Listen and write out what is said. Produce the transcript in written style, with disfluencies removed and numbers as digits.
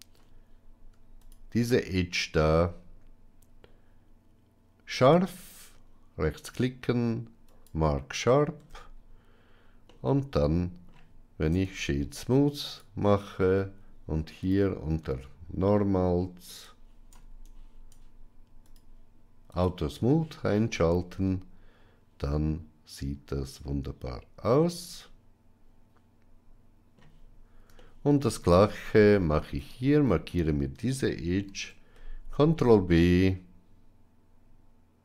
diese Edge da scharf, rechtsklicken, Mark Sharp und dann, wenn ich Shade Smooth mache und hier unter Normals Auto Smooth einschalten, dann sieht das wunderbar aus. Und das gleiche mache ich hier, markiere mir diese Edge, Ctrl B,